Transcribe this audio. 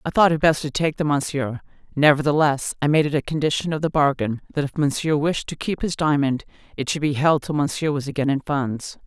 I thought it best to take them, monsieur. Nevertheless, I made it a condition of the bargain that if monsieur wished to keep his diamond, it should be held till monsieur was again in funds.